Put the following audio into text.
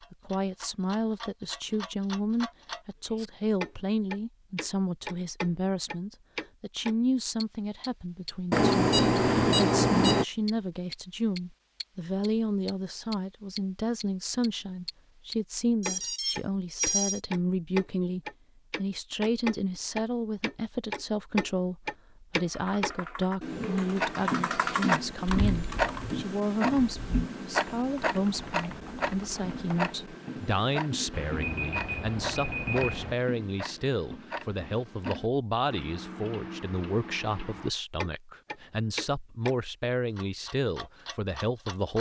The quiet smile of that astute young woman had told Hale plainly, and somewhat to his embarrassment, that she knew something had happened between the two. That smile she never gave to June. The valley on the other side was in dazzling sunshine. She had seen that. She only stared at him rebukingly, and he straightened in his saddle with an effort at self-control, but his eyes got darker and he looked ugly. June was coming in. She wore her homespun, a scarlet homespun, and the Psyche knot. Dine sparingly, and sup more sparingly still, for the health of the whole body is forged in the workshop of the stomach. And sup more sparingly still, for the health of the whole